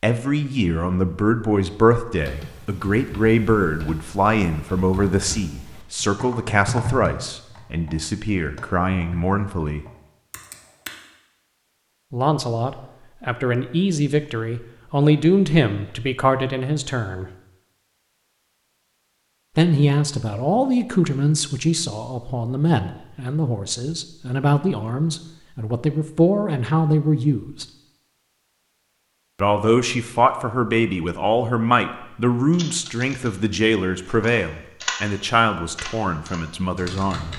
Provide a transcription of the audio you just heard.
Every year on the bird boy's birthday, a great gray bird would fly in from over the sea, circle the castle thrice, and disappear, crying mournfully. Lancelot, after an easy victory, only doomed him to be carted in his turn. Then he asked about all the accoutrements which he saw upon the men and the horses, and about the arms, and what they were for and how they were used. But although she fought for her baby with all her might, the rude strength of the jailers prevailed, and the child was torn from its mother's arms.